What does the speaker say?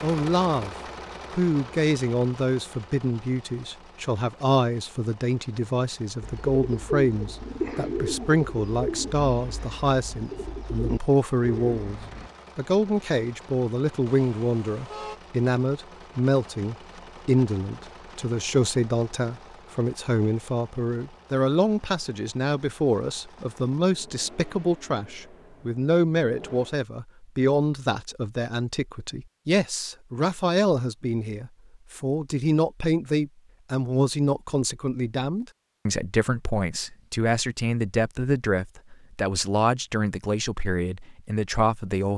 O love, who, gazing on those forbidden beauties, shall have eyes for the dainty devices of the golden frames that besprinkled like stars the hyacinth and the porphyry walls. A golden cage bore the little winged wanderer, enamoured, melting, indolent, to the Chaussée d'Antin from its home in far Peru. There are long passages now before us of the most despicable trash, with no merit whatever beyond that of their antiquity. Yes, Raphael has been here, for did he not paint the... and was he not consequently damned? At different points to ascertain the depth of the drift that was lodged during the glacial period in the trough of the old